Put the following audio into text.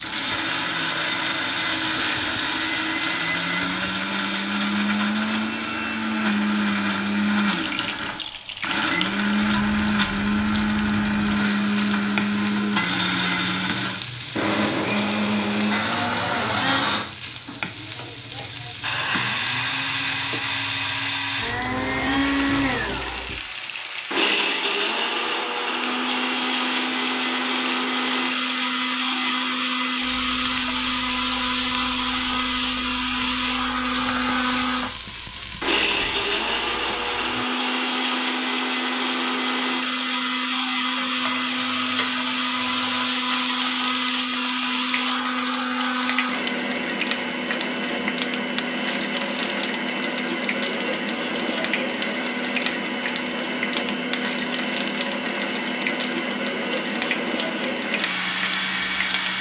(no speech)